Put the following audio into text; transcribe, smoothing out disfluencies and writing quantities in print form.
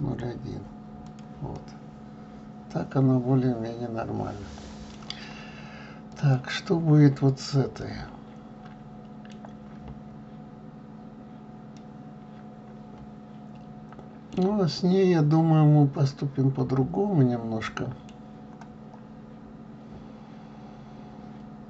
0,1. Вот. Так оно более-менее нормально. Так, что будет вот с этой? Ну, а с ней, я думаю, мы поступим по-другому немножко.